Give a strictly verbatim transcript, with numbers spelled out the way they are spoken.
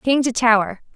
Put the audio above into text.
Pingde Tower.